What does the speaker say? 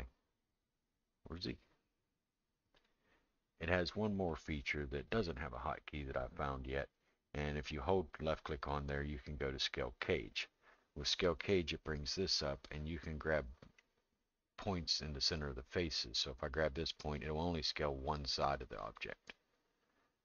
or Z. It has one more feature that doesn't have a hotkey that I've found yet, and if you hold left click on there, you can go to Scale Cage. With Scale Cage, it brings this up, and you can grab points in the center of the faces. So if I grab this point, it will only scale one side of the object.